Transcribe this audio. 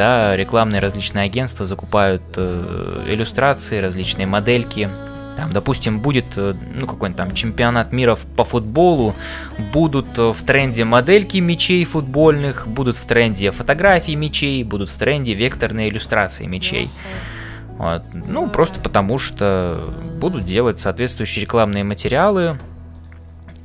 Да, рекламные различные агентства закупают иллюстрации, различные модельки. Там, допустим, будет, ну, какой-нибудь там чемпионат мира по футболу, будут в тренде модельки мячей футбольных, будут в тренде фотографии мячей, будут в тренде векторные иллюстрации мячей. Вот. Ну, просто потому что будут делать соответствующие рекламные материалы.